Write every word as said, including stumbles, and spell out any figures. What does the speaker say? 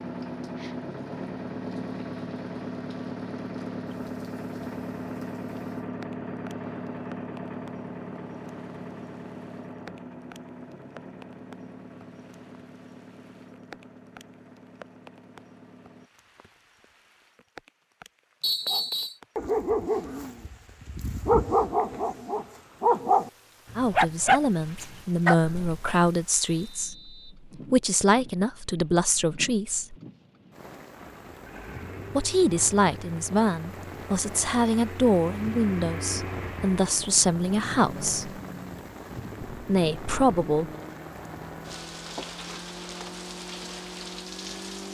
Out of his element in the murmur of crowded streets, which is like enough to the bluster of trees. What he disliked in his van was its having a door and windows, and thus resembling a house. Nay, probable.